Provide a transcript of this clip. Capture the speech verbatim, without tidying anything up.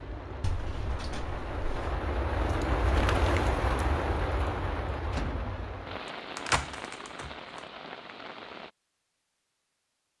(no speech)